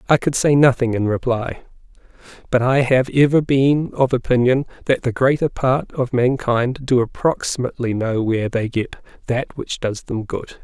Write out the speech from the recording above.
I could say nothing in reply. But I have ever been of opinion that the greater part of mankind do approximately know where they get that which does them good.